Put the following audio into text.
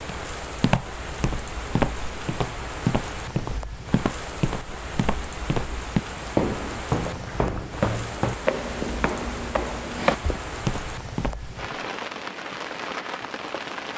(no speech)